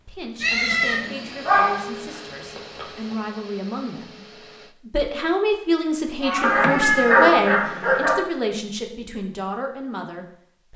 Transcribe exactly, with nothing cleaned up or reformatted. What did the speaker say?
pinch understand hatred of brothers and sisters and rivalry among them. But how may feelings of hatred force their way into the relationship between daughter and mother,